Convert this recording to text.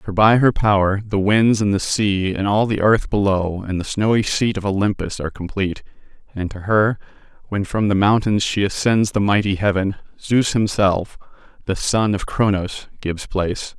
For by her power the winds and the sea and all the earth below and the snowy seat of Olympus are complete, and to her, when from the mountains she ascends the mighty heaven, Zeus himself, the son of Cronos, gives place.